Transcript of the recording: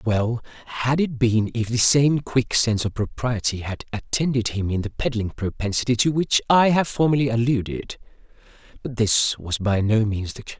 Well, had it been if the same quick sense of propriety had attended him in the peddling propensity to which I have formerly alluded. But this was by no means the case.